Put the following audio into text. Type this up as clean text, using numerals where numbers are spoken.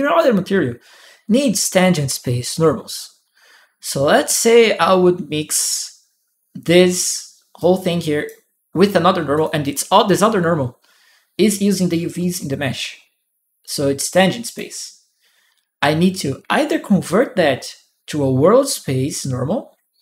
Your other material needs tangent space normals. So let's say I would mix this whole thing here with another normal, and this other normal is using the UVs in the mesh. So it's tangent space. I need to either convert that to a world space normal,